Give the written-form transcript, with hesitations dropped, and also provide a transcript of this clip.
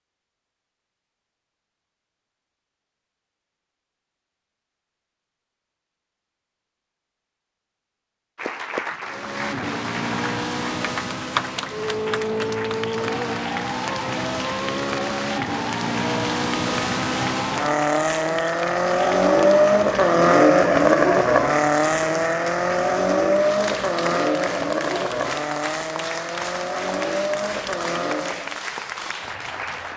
(no speech)